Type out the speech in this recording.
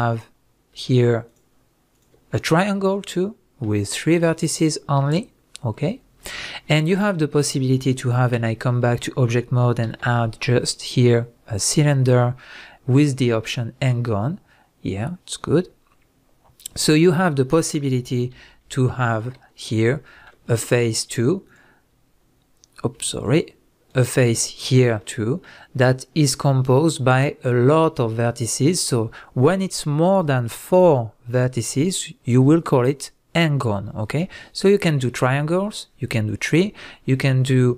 have here a triangle too with 3 vertices only, okay? And you have the possibility to have, and I come back to object mode and add just here a cylinder with the option N-gon. Yeah, it's good. So you have the possibility to have here a face too. Oops, sorry. A face here too that is composed by a lot of vertices. So when it's more than 4 vertices, you will call it N-gon, okay? So you can do triangles, you can do 3, you can do